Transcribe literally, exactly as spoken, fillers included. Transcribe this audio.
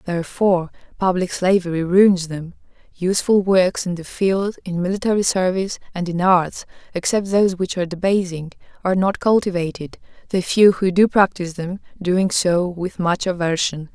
Therefore, public slavery ruins them. Useful works in the field, in military service, and in arts, except those which are debasing, are not cultivated, the few who do practice them doing so with much aversion.